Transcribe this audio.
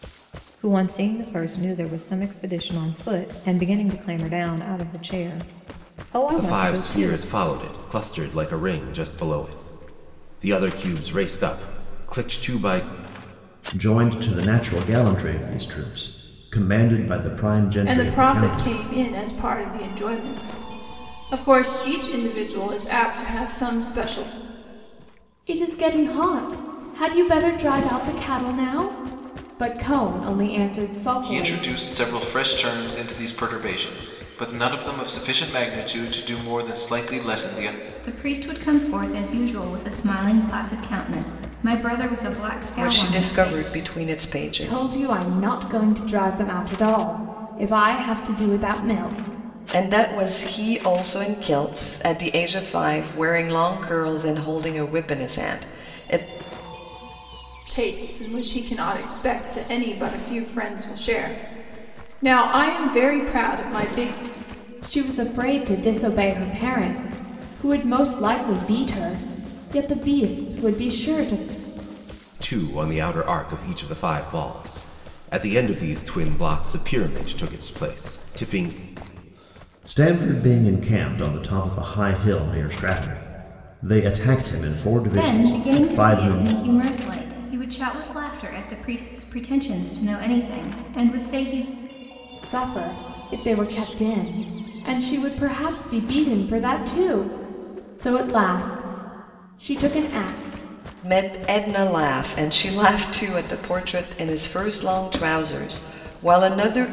who on seeing the first knew there was some expedition on foot, and beginning to clamber down out of her chair. The 5 spheres followed it, clustered like a ring just below it. The other cubes raced up, clicked 2 by... joined to the natural gallantry of these troops, commanded by the prime gentry. And the prophet came in as part of the enjoyment. Of course, each individual is apt to have some special... It is getting hot. Had you better drive out the cattle now? But Cone only answered sulkily. He introduced several fresh terms into these perturbations, but none of them of sufficient magnitude to do more than slightly lessen the... The priest would come forth as usual with a smiling, placid countenance. My brother with a black scowl which she discovered between its pages. I told you I'm not going to drive them out at all, if I have to do without milk. And that was he also in kilts, at the age of 5, wearing long curls and holding a whip in his hand. Tastes in which he cannot expect that any but a few friends will share. Now, I am very proud of my big... She was afraid to disobey her parents, who would most likely beat her, yet the beasts would be sure to... 2 on the outer arc of each of the 5 balls. At the end of these twin blocks, a pyramid took its place, tipping... Stanford being encamped on the top of a high hill near Stratton, they attacked him in 4 divisions. Then, beginning to see it in a humorous light, he would shout with laughter at the priest's pretensions to know anything, and would say he'd suffer if they were kept in, and she would perhaps be beaten for that too. So at last, she took an axe. Made Edna laugh, and she laughed too at the portrait in his first long trousers, while another